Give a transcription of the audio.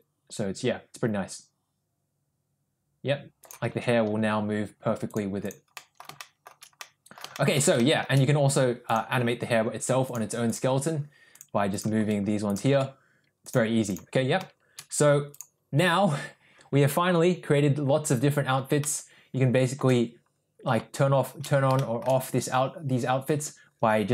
So it's pretty nice. Yep, like the hair will now move perfectly with it. Okay, so yeah, and you can also animate the hair itself on its own skeleton by just moving these ones here. It's very easy. Okay, yep. So now we have finally created lots of different outfits. You can basically like turn on or off these outfits by just